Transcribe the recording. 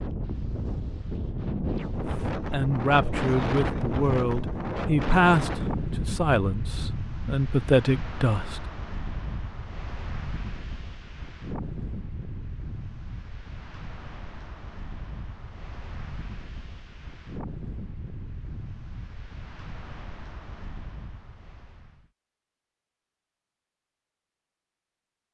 Enraptured with the world, he passed to silence and pathetic dust.